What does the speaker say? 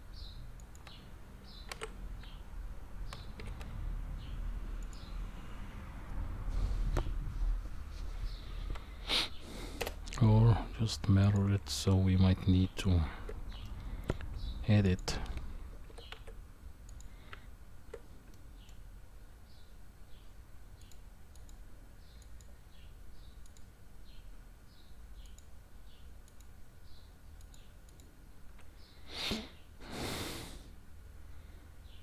Or just mirror it, so we might need to edit.